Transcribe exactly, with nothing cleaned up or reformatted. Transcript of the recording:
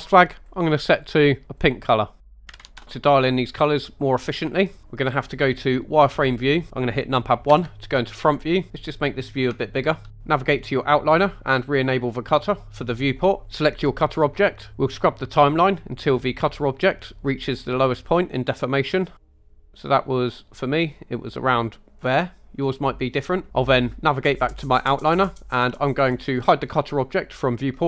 flag I'm going to set to a pink colour. To dial in these colours more efficiently, we're going to have to go to wireframe view. I'm going to hit numpad one to go into front view. Let's just make this view a bit bigger. Navigate to your outliner and re-enable the cutter for the viewport. Select your cutter object. We'll scrub the timeline until the cutter object reaches the lowest point in deformation. So that was, for me, it was around there. Yours might be different. I'll then navigate back to my outliner and I'm going to hide the cutter object from viewport.